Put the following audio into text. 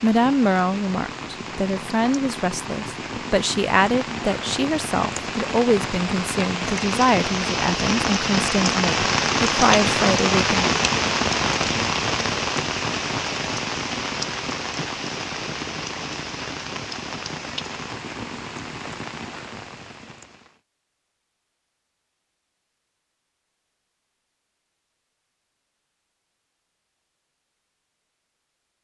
Madame Moreau remarked that her friend was restless, but she added that she herself had always been consumed with the desire to visit Athens and Constantinople. The cry of fright awakened her.